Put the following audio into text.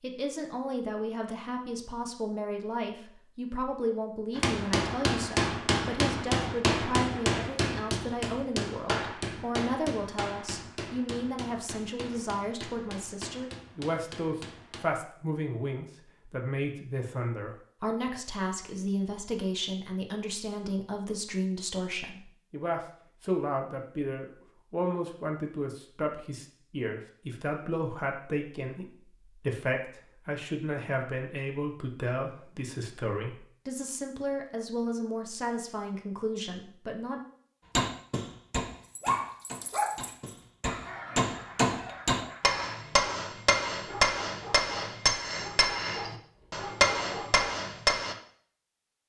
It isn't only that we have the happiest possible married life, you probably won't believe me when I tell you so, but his death would deprive me of everything else that I own in the world. Or another will tell us, you mean that I have sensual desires toward my sister? It was those fast-moving wings that made the thunder. Our next task is the investigation and the understanding of this dream distortion. It was so loud that Peter almost wanted to stop his ears. If that blow had taken effect, I should not have been able to tell this story. It is a simpler as well as a more satisfying conclusion, but not...